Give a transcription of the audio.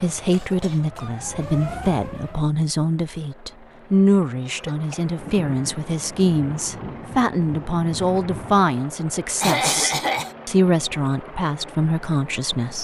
His hatred of Nicholas had been fed upon his own defeat, nourished on his interference with his schemes, fattened upon his old defiance and success. The restaurant passed from her consciousness.